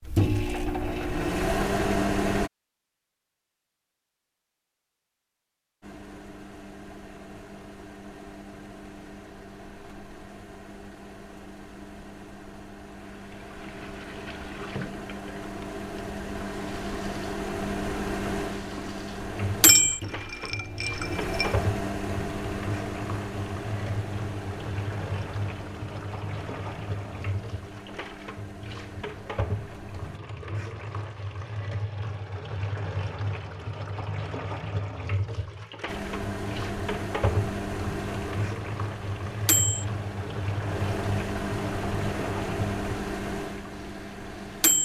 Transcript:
(no speech)